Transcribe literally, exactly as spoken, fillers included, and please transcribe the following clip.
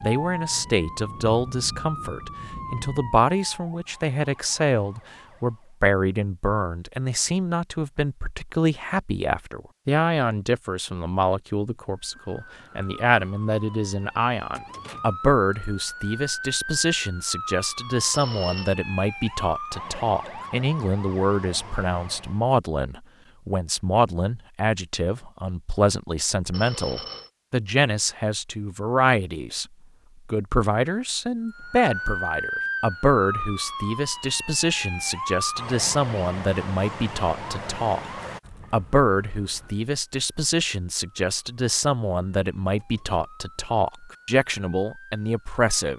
They were in a state of dull discomfort until the bodies from which they had exhaled were buried and burned, and they seemed not to have been particularly happy afterward. The ion differs from the molecule, the corpuscle, and the atom in that it is an ion, a bird whose thievish disposition suggested to someone that it might be taught to talk. In England, the word is pronounced maudlin, whence maudlin, adjective, unpleasantly sentimental. The genus has two varieties, good providers and bad providers. A bird whose thievish disposition suggested to someone that it might be taught to talk. A bird whose thievish disposition suggested to someone that it might be taught to talk. Objectionable and the oppressive.